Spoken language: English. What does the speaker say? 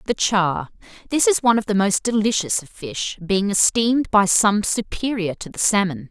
The char. This is one of the most delicious of fish, being esteemed by some superior to the salmon.